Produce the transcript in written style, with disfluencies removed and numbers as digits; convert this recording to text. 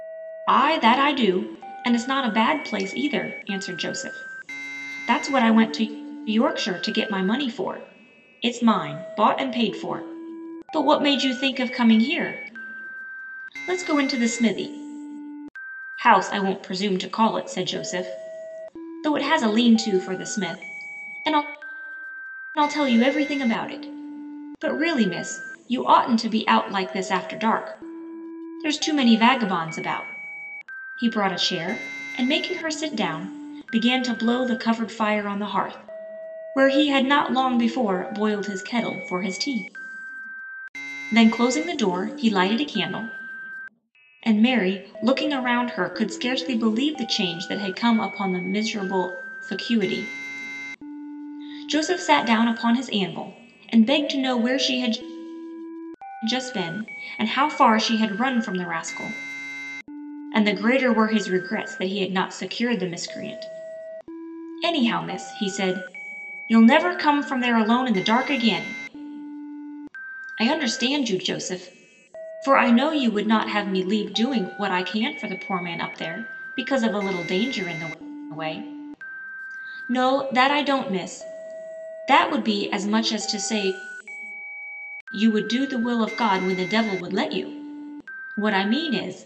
"Aye, that I do, and it's not a bad place either," answered Joseph. "That's what I went to Yorkshire to get my money for. It's mine, bought and paid for. But what made you think of coming here?" "Let's go into the smithy." "House I won't presume to call it," said Joseph, "though it has a lean-to for the smith, and I'll tell you everything about it. But really, miss, you oughtn't to be out like this after dark. There's too many vagabonds about." He brought a chair, and making her sit down, began to blow the covered fire on the hearth, where he had not long before boiled his kettle for his tea. Then closing the door, he lighted a candle, and Mary, looking around her, could scarcely believe the change that had come upon the miserable vacuity. Joseph sat down upon his anvil, and begged to know where she had just been, and how far she had run from the rascal. And the greater were his regrets that he had not secured the miscreant. "Anyhow, miss," he said, "you'll never come from there alone in the dark again." "I understand you, Joseph, for I know you would not have me leave doing what I can for the poor man up there, because of a little danger in the way." "No, that I don't, miss. That would be as much as to say you would do the will of God when the devil would let you. What I mean is,